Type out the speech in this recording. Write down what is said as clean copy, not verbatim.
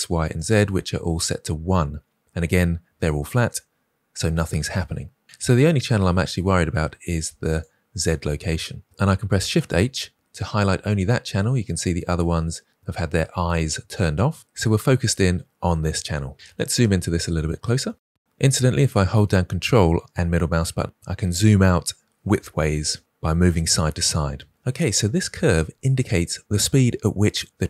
x, y, and z, which are all set to 1. And again, they're all flat, so nothing's happening. So the only channel I'm actually worried about is the Z location. And I can press Shift H to highlight only that channel. You can see the other ones have had their eyes turned off. So we're focused in on this channel. Let's zoom into this a little bit closer. Incidentally, if I hold down Control and middle mouse button, I can zoom out widthways by moving side to side. Okay, so this curve indicates the speed at which the